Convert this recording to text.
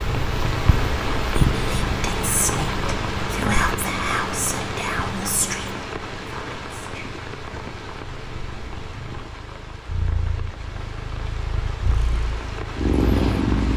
and slipped throughout the house and down the street.